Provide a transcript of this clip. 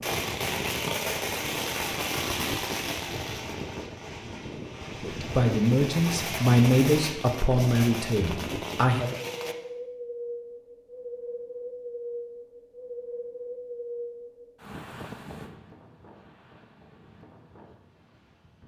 by the merchants, my neighbors, upon my return. I have